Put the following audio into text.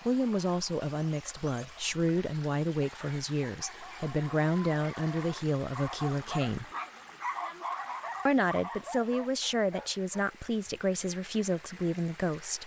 William was also of unmixed blood, shrewd and wide awake for his years, had been ground down under the heel of Aquila Cain. Cora nodded, but Sylvia was sure that she was not pleased at Grace's refusal to believe in the ghost.